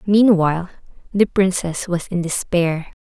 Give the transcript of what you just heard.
Meanwhile, the princess was in despair.